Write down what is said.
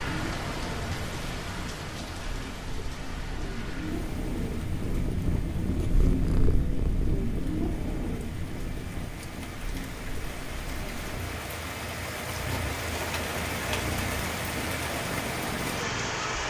(no speech)